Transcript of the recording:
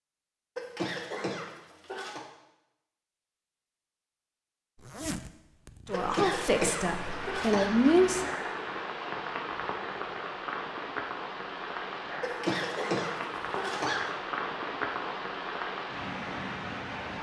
Door all fixed up. Good news.